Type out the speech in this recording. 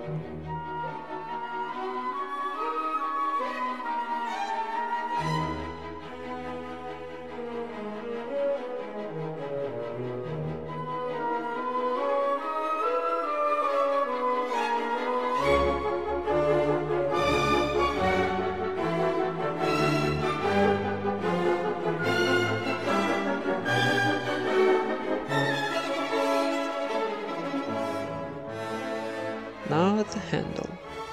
Now at the handle.